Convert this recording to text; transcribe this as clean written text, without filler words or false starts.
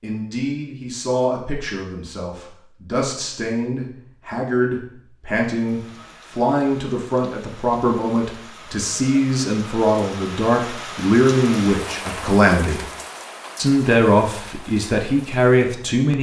Indeed, he saw a picture of himself, dust-stained, haggard, panting, flying to the front at the proper moment to seize and throttle the dark, leering witch of calamity. The reason thereof is that he carrieth too many